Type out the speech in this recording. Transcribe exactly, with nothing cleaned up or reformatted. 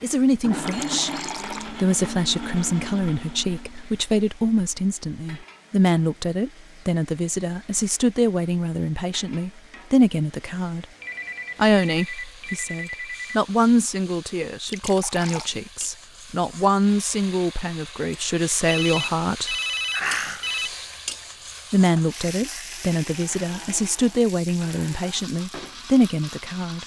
Is there anything fresh? There was a flash of crimson colour in her cheek, which faded almost instantly. The man looked at it, then at the visitor, as he stood there waiting rather impatiently, then again at the card. "Ione," he said, "not one single tear should course down your cheeks. Not one single pang of grief should assail your heart." The man looked at it, then at the visitor, as he stood there waiting rather impatiently, then again at the card.